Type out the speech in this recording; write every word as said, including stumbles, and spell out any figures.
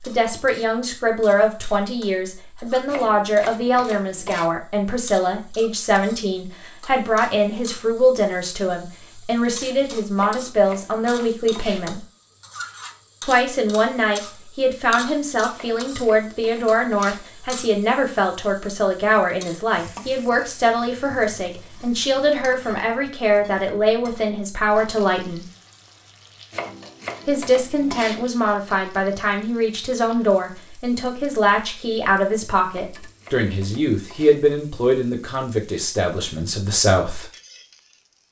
The desperate young scribbler of twenty years had been the lodger of the elder Miss Gower, and Priscilla, aged seventeen, had brought in his frugal dinners to him, and receipted his modest bills on their weekly payment. Twice in one night he had found himself feeling toward Theodora North as he had never felt toward Priscilla Gower in his life. He had worked steadily for her sake, and shielded her from every care that it lay within his power to lighten. His discontent was modified by the time he reached his own door and took his latch key out of his pocket. During his youth he had been employed in the convict establishments of the South.